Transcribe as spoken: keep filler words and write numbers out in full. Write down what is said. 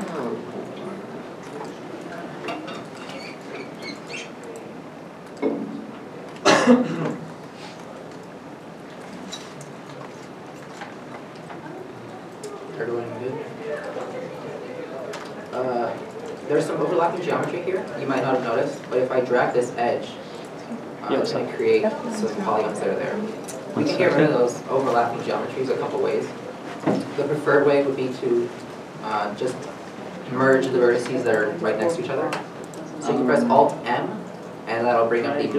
Everyone good? Uh, there's some overlapping geometry here. You might not have noticed, but if I drag this edge, I'm yeah, going to create some polygons that are there. We can get rid of those overlapping geometries a couple ways. The preferred way would be to uh, just merge the vertices that are right next to each other. So you can press Alt M, and that'll bring up the